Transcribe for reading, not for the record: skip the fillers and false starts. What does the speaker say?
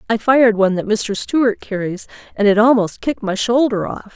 I fired one that Mr. Stewart carries, and it almost kicked my shoulder off.